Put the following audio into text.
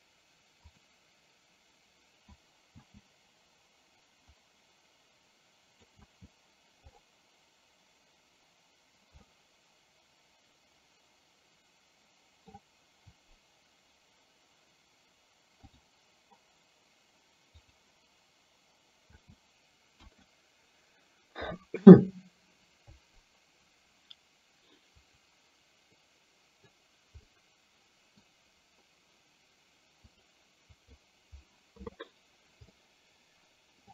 (no speech)